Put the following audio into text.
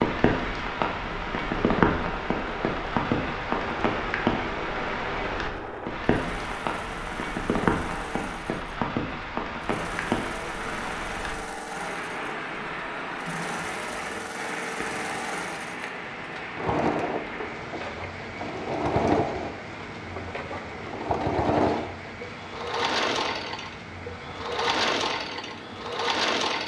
(no speech)